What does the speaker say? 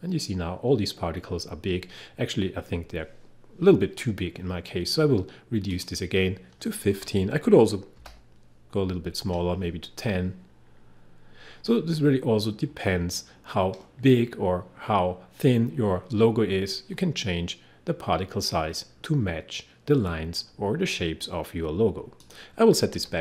And you see now all these particles are big. Actually, I think they're a little bit too big in my case. So I will reduce this again to 15. I could also go a little bit smaller, maybe to 10. So this really also depends how big or how thin your logo is. You can change the particle size to match the lines or the shapes of your logo. I will set this back